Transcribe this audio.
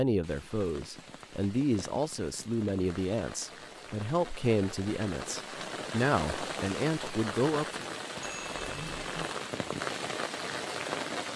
many of their foes, and these also slew many of the ants. But help came to the emmets. Now, an ant would go up